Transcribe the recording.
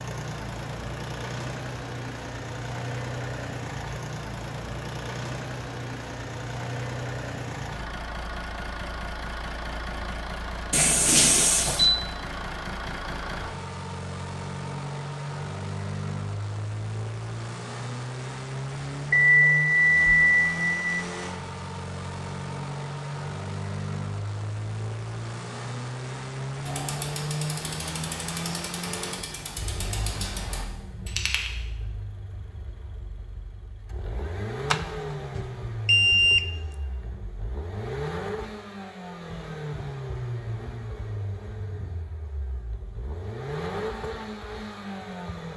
(no speech)